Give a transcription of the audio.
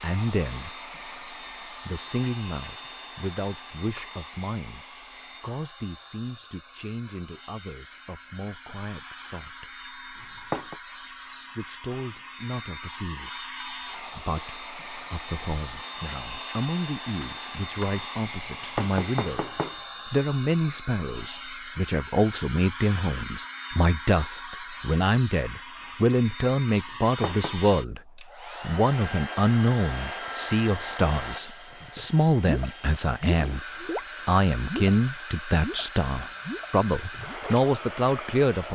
And then the Singing Mouse, without wish of mine, caused these scenes to change into others of more quiet sort, which told not of the fields, but of the home. Now, among the eaves which rise opposite to my window, there are many sparrows which have also made their homes. My dust, when I am dead, will in turn make part of this world, one of an unknown sea of stars. Small then as I am kin to that star. Trouble, nor was the cloud cleared upon